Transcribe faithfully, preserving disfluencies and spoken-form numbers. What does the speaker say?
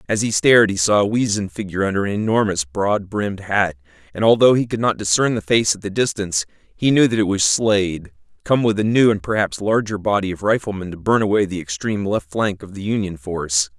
As he stared, he saw a weazened figure under an enormous, broad-brimmed hat, and although he could not discern the face at the distance, he knew that it was Slade, come with a new and perhaps larger body of riflemen to burn away the extreme left flank of the Union force.